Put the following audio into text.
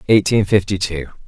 1852